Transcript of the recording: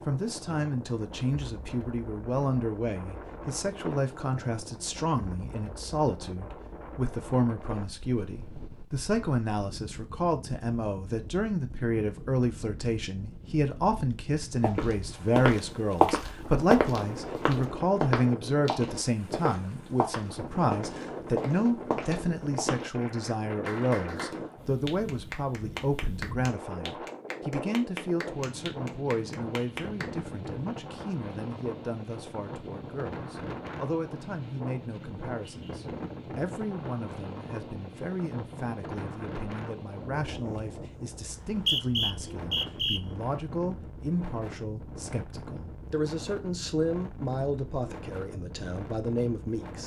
From this time until the changes of puberty were well underway, his sexual life contrasted strongly in its solitude with the former promiscuity. The psychoanalysis recalled to M.O. that during the period of early flirtation, he had often kissed and embraced various girls, but likewise he recalled having observed at the same time, with some surprise, that no definitely sexual desire arose, though the way was probably open to gratify it. He began to feel toward certain boys in a way very different and much keener than he had done thus far toward girls, although at the time he made no comparisons. Every one of them has been very emphatically of the opinion that my rational life is distinctively masculine, being logical, impartial, skeptical. There was a certain slim, mild apothecary in the town by the name of Meeks.